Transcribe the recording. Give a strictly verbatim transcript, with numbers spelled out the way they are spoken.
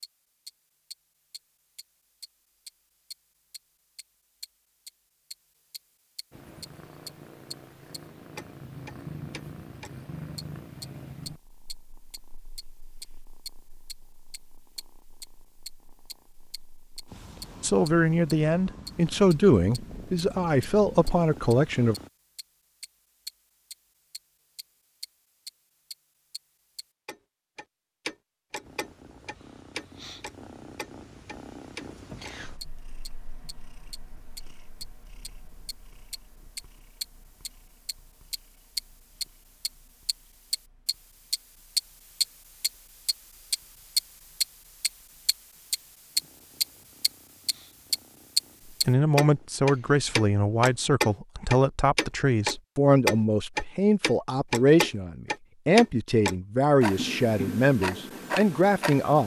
So very near the end. In so doing, his eye fell upon a collection of and in a moment soared gracefully in a wide circle until it topped the trees. Formed a most painful operation on me, amputating various shattered members and grafting on